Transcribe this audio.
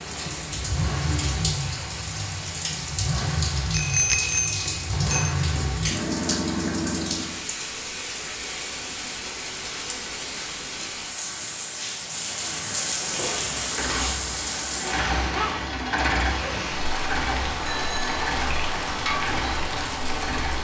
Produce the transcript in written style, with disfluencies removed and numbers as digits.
(no speech)